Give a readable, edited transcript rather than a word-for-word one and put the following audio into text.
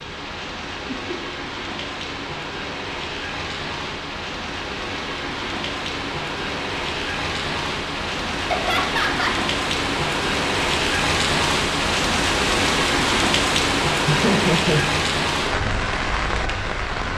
(no speech)